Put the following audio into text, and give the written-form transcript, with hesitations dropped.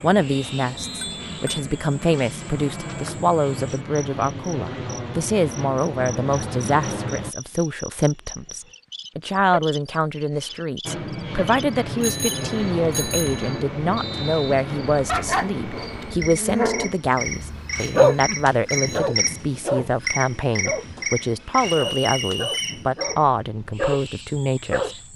One of these nests, which has become famous, produced the swallows of the Bridge of Arcola. This is, moreover, the most disastrous of social symptoms. A child was encountered in the streets, provided that he was 15 years of age and did not know where he was to sleep. He was sent to the galleys, in that rather illegitimate species of campaign, which is tolerably ugly, but odd and composed of two natures.